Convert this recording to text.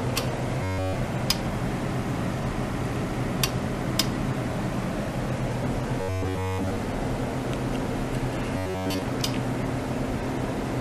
(no speech)